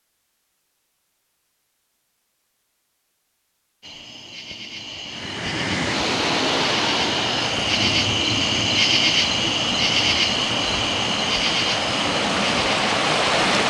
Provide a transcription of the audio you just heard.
(no speech)